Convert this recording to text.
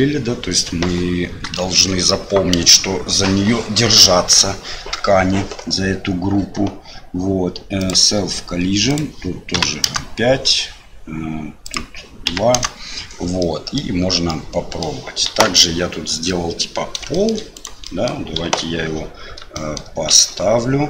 Да, то есть мы должны запомнить, что за нее держаться ткани, за эту группу. Вот, self collision, тут тоже 5, тут 2, вот, и можно попробовать. Также я тут сделал типа пол, да, давайте я его поставлю.